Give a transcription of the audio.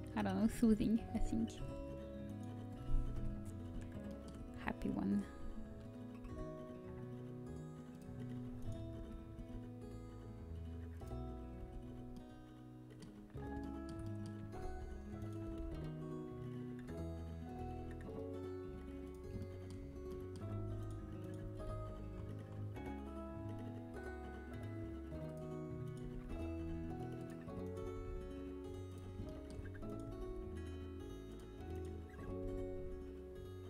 I don't know, soothing, I think. Happy one.